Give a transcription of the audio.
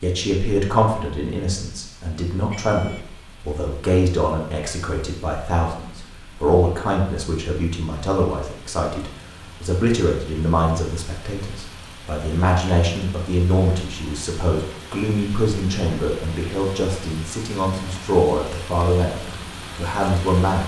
Yet she appeared confident in innocence, and did not tremble, although gazed on and execrated by thousands, for all the kindness which her beauty might otherwise have excited was obliterated in the minds of the spectators by the imagination of the enormity she was supposed gloomy prison chamber, and beheld Justine sitting on some straw at the farther end. Her hands were mad,